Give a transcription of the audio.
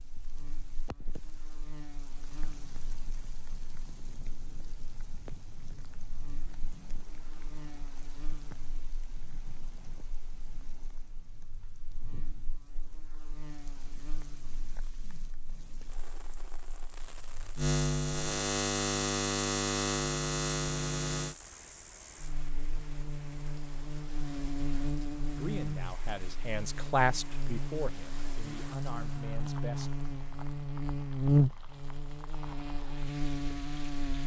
Brian now had his hands clasped before him in the unarmed man's best